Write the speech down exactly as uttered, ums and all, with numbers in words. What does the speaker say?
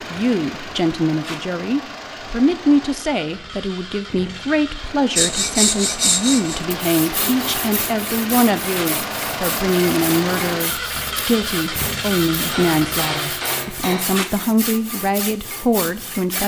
You, gentlemen of the jury, permit me to say that it would give me great pleasure to sentence you to be hanged, each and every one of you, for bringing in a murderer guilty only of manslaughter, and some of the hungry, ragged horde who infested